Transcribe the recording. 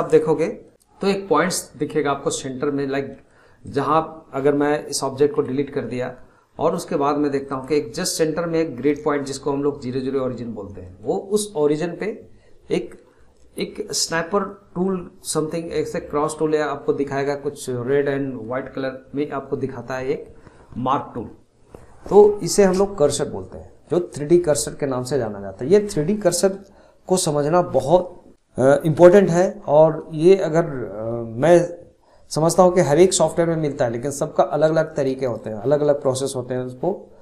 आप देखोगे तो एक पॉइंट्स दिखेगा आपको सेंटर में, लाइक जहां अगर मैं इस ऑब्जेक्ट को डिलीट कर दिया और उसके बाद मैं देखता हूं कि एक जस्ट सेंटर में एक ग्रिड पॉइंट जिसको हम लोग 0 0 ओरिजिन बोलते हैं, वो उस ओरिजिन पे एक स्नैपर टूल समथिंग ऐसे क्रॉस टूल है, आपको दिखाएगा कुछ रेड एंड व्हाइट कलर में आपको दिखाता है एक मार्क टूल। तो इसे हम लोग कर्सर बोलते हैं, जो 3D कर्सर के नाम से जाना जाता है। ये 3D कर्सर को समझना बहुत इम्पोर्टेंट है और ये अगर मैं समझता हूँ कि हर एक सॉफ्टवेयर में मिलता है, लेकिन सबका अलग अलग तरीके होते हैं, अलग अलग प्रोसेस होते हैं उसको